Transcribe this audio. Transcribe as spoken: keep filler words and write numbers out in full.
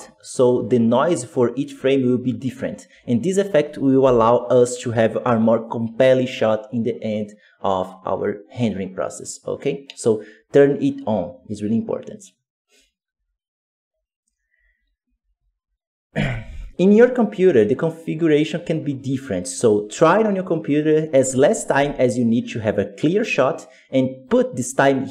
soft, so the noise for each frame will be different, and this effect will allow us to have a more compelling shot in the end of our rendering process. Okay, so turn it on is really important. In your computer, the configuration can be different, so try it on your computer as less time as you need to have a clear shot and put this time